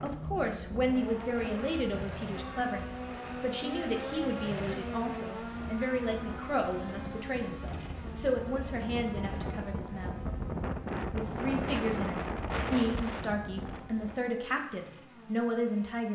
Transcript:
Of course, Wendy was very elated over Peter's cleverness, but she knew that he would be elated also, and very likely crow and thus betray himself, so at once her hand went out to cover his mouth. With 3 figures in it, Smee and Starkey, and the third a captive, no other than Tiger